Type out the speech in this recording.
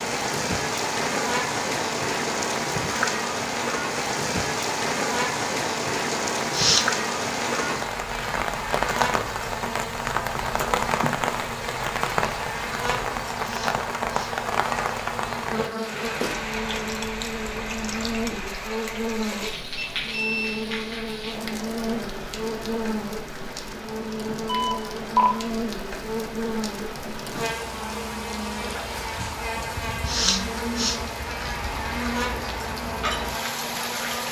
(no speech)